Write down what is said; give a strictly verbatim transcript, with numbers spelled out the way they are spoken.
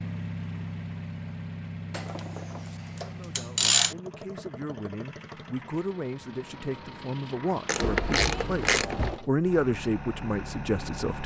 No doubt. In the case of your winning, we could arrange that it should take the form of a watch or a piece of plate, or any other shape which might suggest itself